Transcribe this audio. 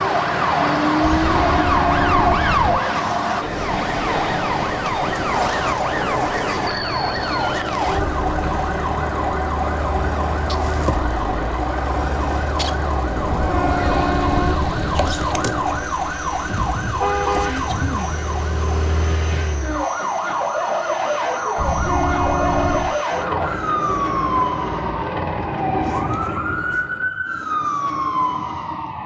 (no speech)